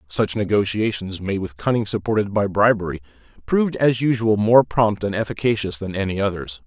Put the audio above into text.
Such negotiations, made with cunning supported by bribery, proved as usual more prompt and efficacious than any others.